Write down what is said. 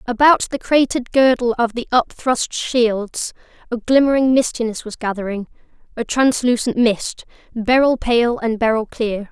About the cratered girdle of the upthrust shields, a glimmering mistiness was gathering, a translucent mist, beryl pale and beryl clear.